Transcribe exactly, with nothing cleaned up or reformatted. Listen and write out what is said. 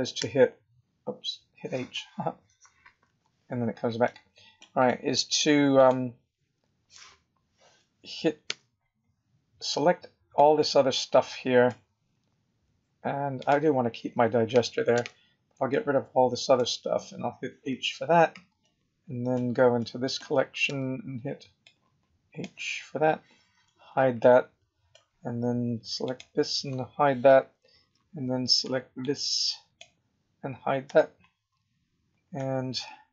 is to hit, oops, hit H, and then it comes back. Right, is to um, hit, select all this other stuff here, and I do want to keep my digester there. I'll get rid of all this other stuff, and I'll hit H for that, and then go into this collection and hit H for that, hide that, and then select this and hide that, and then select this and hide that, and